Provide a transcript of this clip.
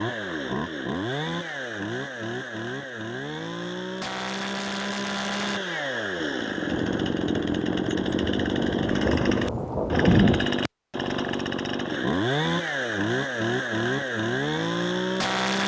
(no speech)